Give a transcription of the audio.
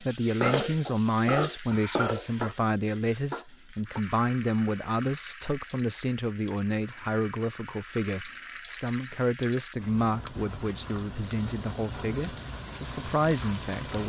that the Atlanteans or Mayas, when they sought to simplify their letters and combine them with others, took from the center of the ornate hieroglyphical figure some characteristic mark with which they represented the whole figure? It's a surprising fact, but